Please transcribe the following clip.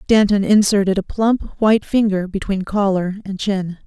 Danton inserted a plump, white finger between collar and chin.